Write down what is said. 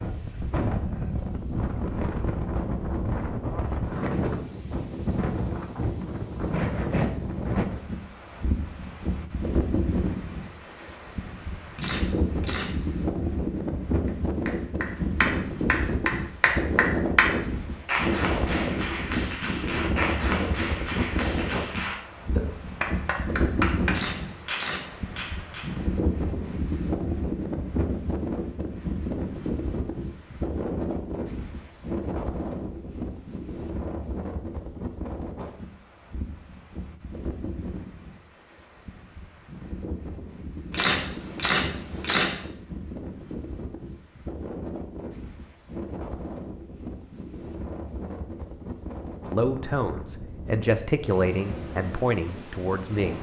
Low tones and gesticulating and pointing towards me.